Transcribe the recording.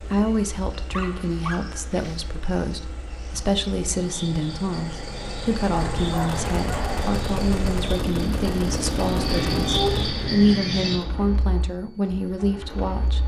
I always helped drink any health that was proposed, especially Citizen Danton's, who cut off Kingley's head, or called England's recommended as spoils business, and neither him nor Cornplanter, when he relieved to watch,